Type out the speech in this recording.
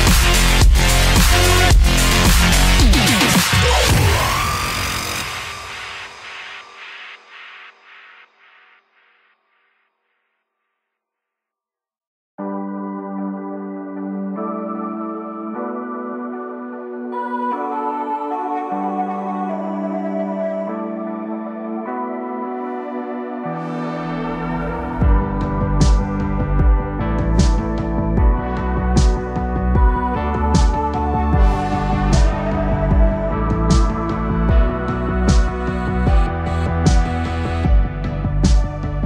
(no speech)